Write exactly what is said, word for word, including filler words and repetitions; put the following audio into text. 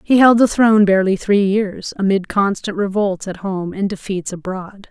He held the throne barely three years, amid constant revolts at home and defeats abroad.